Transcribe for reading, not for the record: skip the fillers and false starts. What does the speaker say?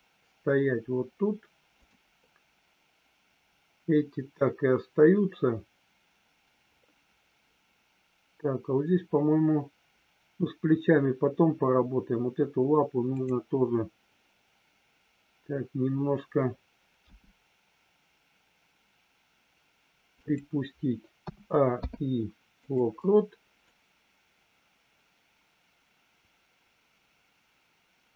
стоять вот тут. Эти так и остаются. Так, а вот здесь, по-моему, ну, с плечами потом поработаем. Вот эту лапу нужно тоже так немножко припустить. И локрот.